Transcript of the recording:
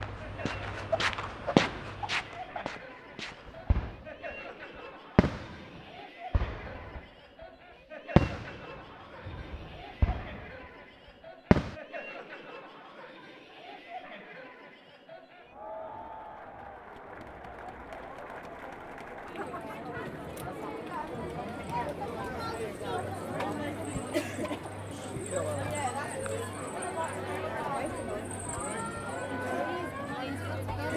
(no speech)